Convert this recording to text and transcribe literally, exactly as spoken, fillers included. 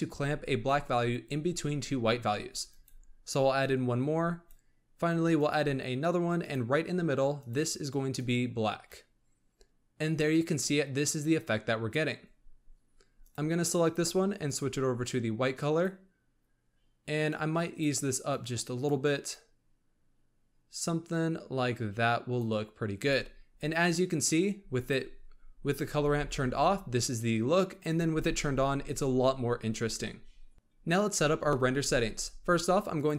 to clamp a black value in between two white values. So we'll add in one more. Finally, we'll add in another one, and right in the middle, this is going to be black. And there you can see it. This is the effect that we're getting. I'm going to select this one and switch it over to the white color. And I might ease this up just a little bit. Something like that will look pretty good. And as you can see, with it, with the color ramp turned off, this is the look. And then with it turned on, it's a lot more interesting. Now let's set up our render settings. First off, I'm going